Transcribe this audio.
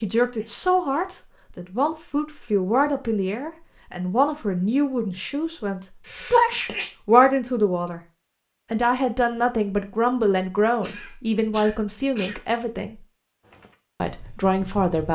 He jerked it so hard that one foot flew right up in the air and one of her new wooden shoes went splash right into the water. And I had done nothing but grumble and groan, even while concealing everything. Drawing farther back.